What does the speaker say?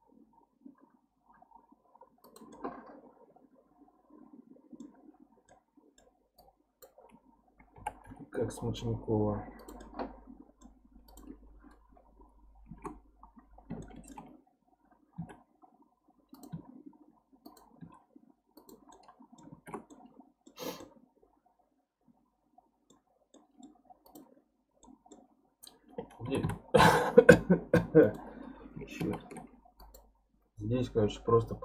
Как Смаченкова. Черт. Здесь, короче, просто